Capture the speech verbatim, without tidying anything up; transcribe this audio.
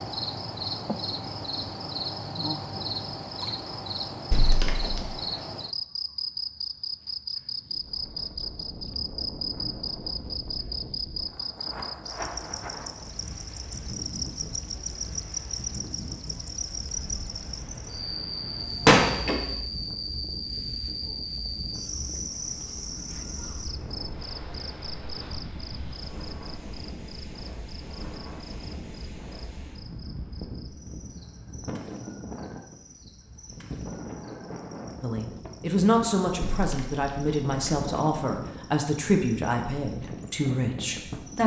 It was not so much a present that I permitted myself to offer, as the tribute I paid. Too rich.